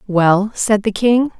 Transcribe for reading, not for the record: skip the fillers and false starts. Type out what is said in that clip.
"Well," said the king,